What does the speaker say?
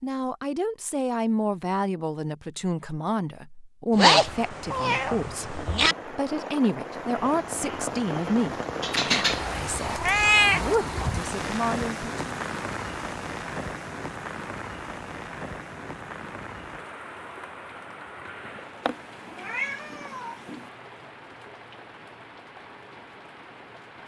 Now, I don't say I'm more valuable than a platoon commander, or more effective on a horse. But at any rate, there aren't 16 of me. I said, I would want to see commander in platoon.